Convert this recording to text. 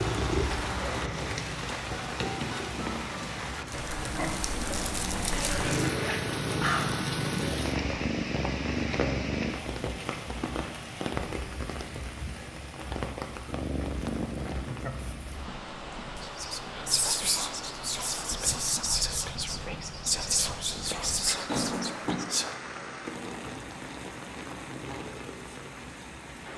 (no speech)